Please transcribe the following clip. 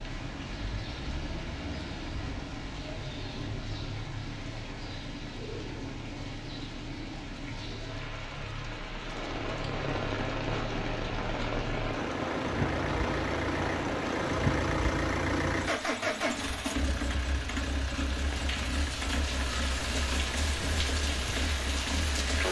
(no speech)